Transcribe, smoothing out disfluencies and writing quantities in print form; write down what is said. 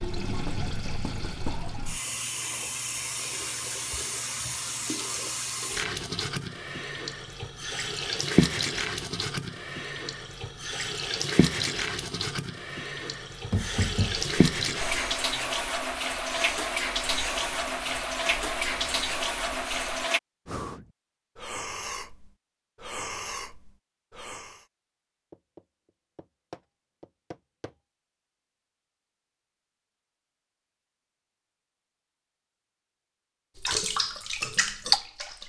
(no speech)